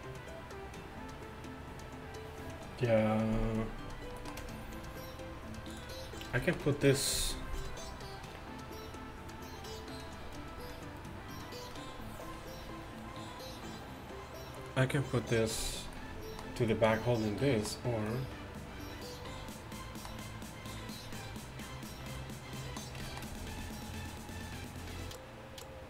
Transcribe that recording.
Yeah, I can put this. I can put this to the back holding this, or